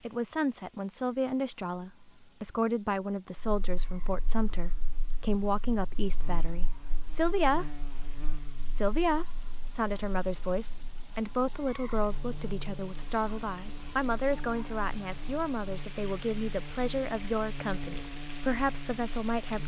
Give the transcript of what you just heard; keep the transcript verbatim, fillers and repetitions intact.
It was sunset when Sylvia and Estralla, escorted by one of the soldiers from Fort Sumter, came walking up East Battery. "Sylvia! Sylvia!" sounded her mother's voice, and both the little girls looked at each other with startled eyes. "My mother is going to write and ask your mothers if they will give me the pleasure of your company." Perhaps the vessel might have